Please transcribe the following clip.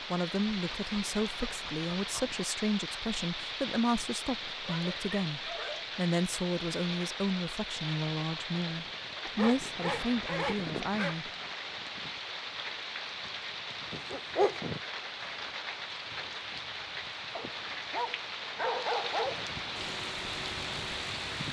One of them looked at him so fixedly and with such a strange expression that the master stopped and looked again, and then saw it was only his own reflection in the large mirror. Nils had a faint idea of irony.